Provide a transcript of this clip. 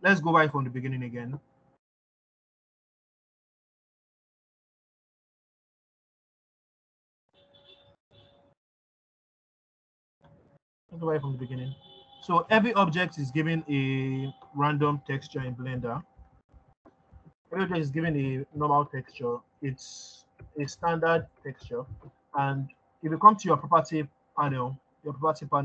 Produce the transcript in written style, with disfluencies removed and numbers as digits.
let's go back from the beginning again. Let's go back from the beginning. So every object is given a random texture in Blender. Every object is given a normal texture. It's a standard texture. And if you come to your property panel,